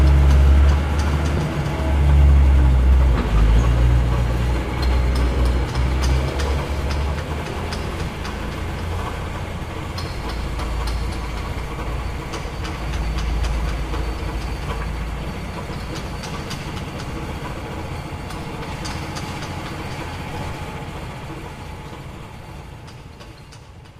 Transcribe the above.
(no speech)